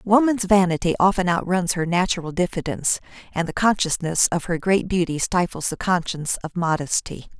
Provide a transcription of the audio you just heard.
Woman's vanity often outruns her natural diffidence, and the consciousness of her great beauty stifles the conscience of modesty.